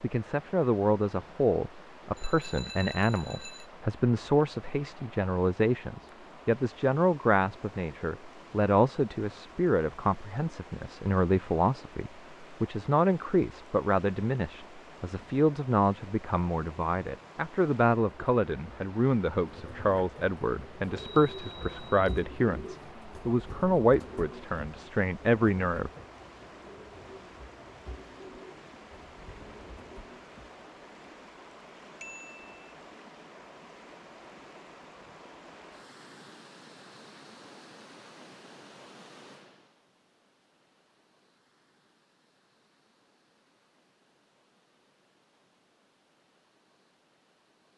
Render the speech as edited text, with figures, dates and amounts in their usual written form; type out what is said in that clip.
The conception of the world as a whole, a person, an animal, has been the source of hasty generalizations, yet this general grasp of nature led also to a spirit of comprehensiveness in early philosophy, which has not increased but rather diminished, as the fields of knowledge have become more divided. After the Battle of Culloden had ruined the hopes of Charles Edward and dispersed his prescribed adherents, it was Colonel Whitefoord's turn to strain every nerve.